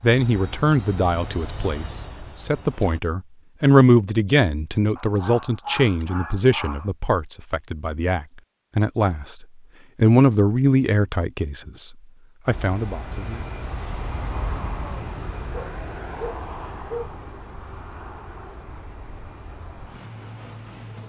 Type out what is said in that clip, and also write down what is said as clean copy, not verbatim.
Then he returned the dial to its place, set the pointer, and removed it again to note the resultant change in the position of the parts affected by the act. And at last, in one of the really airtight cases, I found a box of nails.